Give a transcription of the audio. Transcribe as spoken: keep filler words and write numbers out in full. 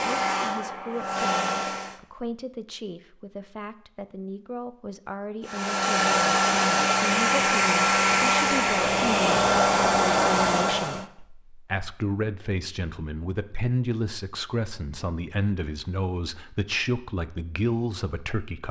Brooks and his crew of criminals acquainted the chief with the fact that the Negro was already under surveillance and in his opinion he should be brought to New York for examination. asked a red-faced gentleman with a pendulous excrescence on the end of his nose that shook like the gills of a turkey-cock.